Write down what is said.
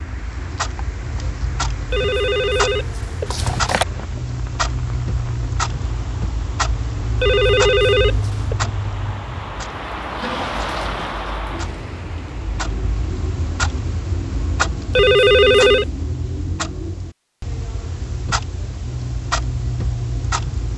(no speech)